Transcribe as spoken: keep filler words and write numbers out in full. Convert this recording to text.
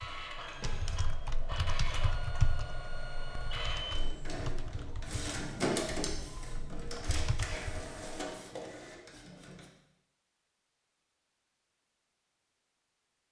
(no speech)